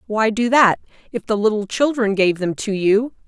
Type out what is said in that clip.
Why do that? If the little children gave them to you,